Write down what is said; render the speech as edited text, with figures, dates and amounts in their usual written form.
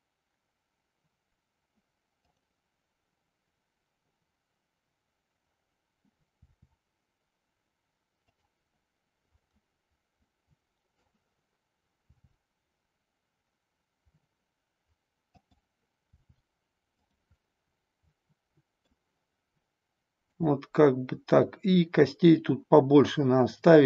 Вот как бы так. И костей тут побольше надо ставить.